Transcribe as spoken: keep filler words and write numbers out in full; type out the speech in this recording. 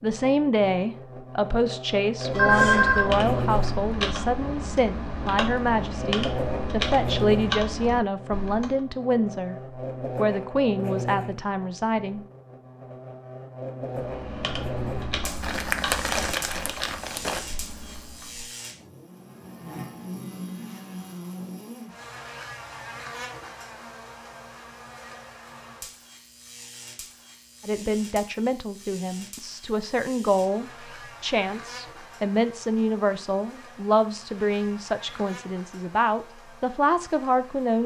The same day, a post-chaise belonging to the royal household was suddenly sent by Her Majesty to fetch Lady Josiana from London to Windsor, where the Queen was at the time residing. Had it been detrimental to him, to a certain goal, chance, immense and universal, loves to bring such coincidences about, the flask of Harquinot